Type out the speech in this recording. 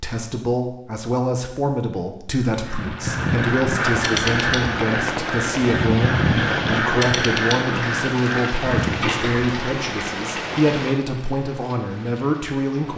testable as well as formidable to that prince, and risked his resentment against the See of Rome, and corrected one considerable part of his early prejudices, he had made it a point of honor never to relinquish